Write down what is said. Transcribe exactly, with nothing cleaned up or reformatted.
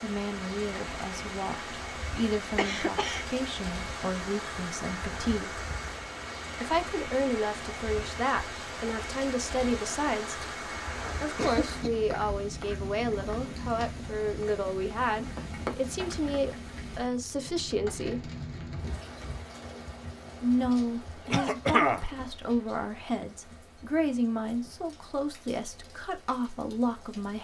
The man reeled as he walked, either from intoxication or weakness and fatigue. If I could earn enough to furnish that, and have time to study besides. Of course, we always gave away a little, however little we had. It seemed to me a sufficiency. No, it all passed over our heads, grazing mine so closely as to cut off a lock of my